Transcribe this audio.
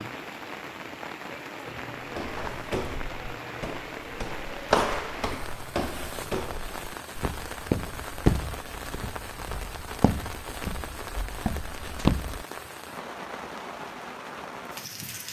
(no speech)